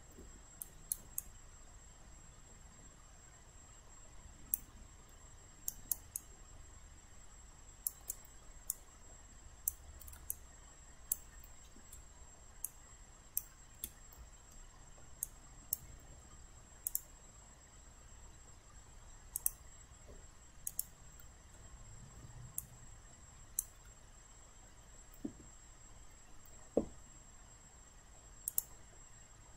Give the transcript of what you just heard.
(no speech)